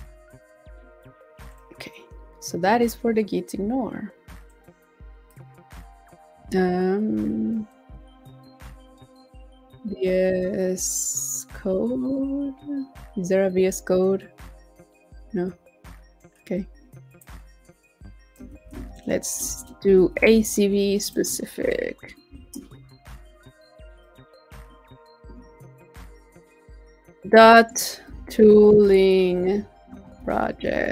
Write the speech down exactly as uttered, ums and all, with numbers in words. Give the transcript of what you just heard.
Okay, so that is for the git ignore. Um, V S Code. Is there a V S Code? No. Okay. Let's do A C V specific. Dot tooling project.